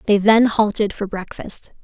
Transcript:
They then halted for breakfast.